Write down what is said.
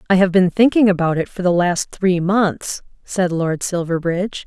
"I have been thinking about it for the last 3 months," said Lord Silverbridge.